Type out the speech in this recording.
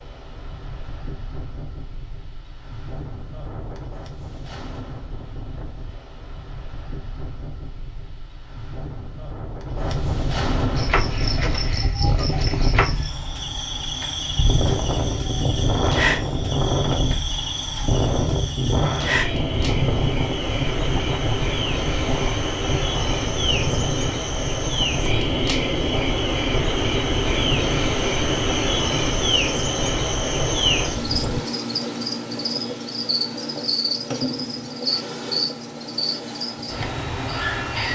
(no speech)